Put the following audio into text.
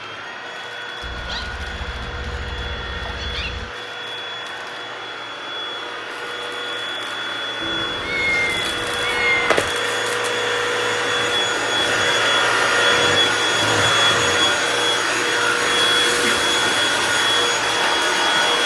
(no speech)